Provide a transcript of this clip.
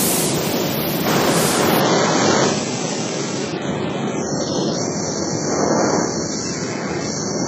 (no speech)